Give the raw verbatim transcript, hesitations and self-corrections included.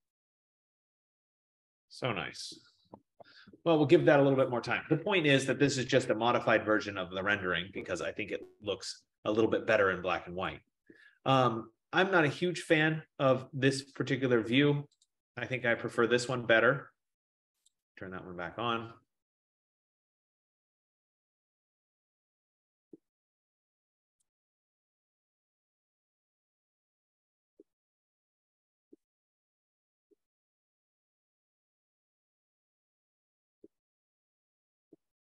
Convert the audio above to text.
So nice. Well, we'll give that a little bit more time. The point is that this is just a modified version of the rendering because I think it looks a little bit better in black and white. Um, I'm not a huge fan of this particular view. I think I prefer this one better. Turn that one back on.